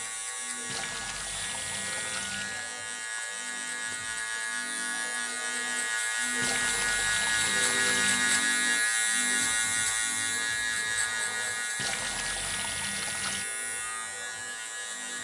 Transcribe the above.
(no speech)